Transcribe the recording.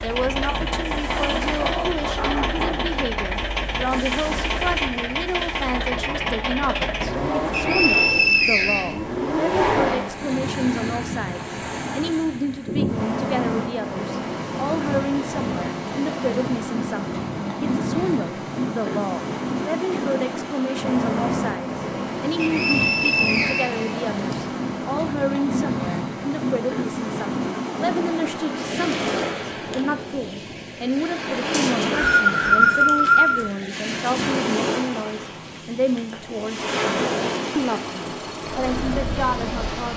There was an opportunity for a deal of foolish and imprudent behavior, but on the whole surprisingly little offense had she taken of it. Swindle! The law! Herbert heard exclamations on all sides, and he moved into the big room together with the others, all hurrying somewhere, in the fear of missing something. "It's a swindle!" "The law!" Levin heard exclamations on all sides, and he moved into the big room together with the others, all hurrying somewhere, in the fear of missing something. Levin understood to some extent, but not fully, and would have put a few more questions when suddenly everyone began talking and making noise, and they moved towards the door. "Love him, but I think that God has not caused